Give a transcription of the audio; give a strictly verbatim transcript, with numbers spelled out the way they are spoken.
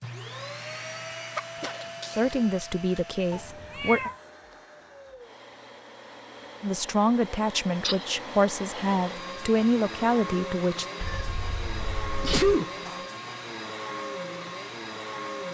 Asserting this to be the case were the strong attachment which horses have to any locality to which